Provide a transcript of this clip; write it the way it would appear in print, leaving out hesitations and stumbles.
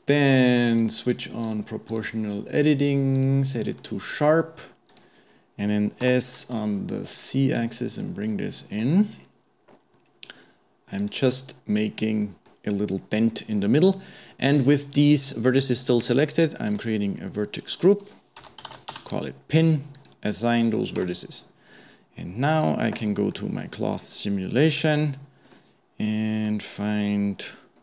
Then switch on proportional editing, set it to sharp, and then S on the C axis and bring this in. I'm just making a little dent in the middle. And with these vertices still selected, I'm creating a vertex group, call it pin, assign those vertices. And now I can go to my cloth simulation and find